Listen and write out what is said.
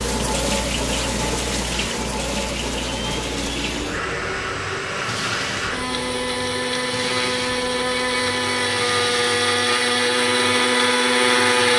(no speech)